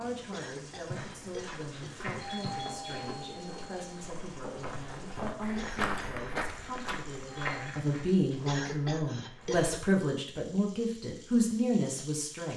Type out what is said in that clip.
Large-hearted, delicate-souled women felt frankly strange in the presence of the worthy man, but on the contrary was comfortably aware of a being like her own, less privileged but more gifted, whose nearness was strength.